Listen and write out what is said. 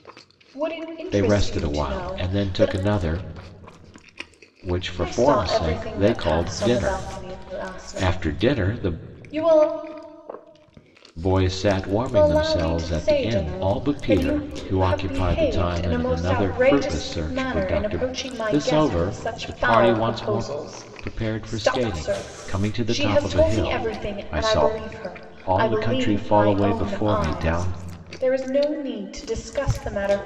They rested a while, and then took another, which for form's sake they called dinner. After dinner, the boys sat warming themselves at the inn, all but Peter, who occupied the time in another fruitless search for Dr. This over, the party once more prepared for skating. Coming to the top of a hill, I saw all the country fall away before me down. There is no need to discuss the matter